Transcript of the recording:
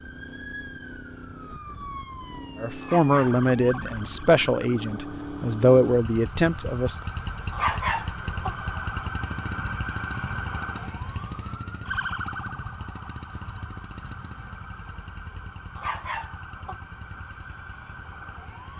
Our former limited and special agent, as though it were the attempt of us.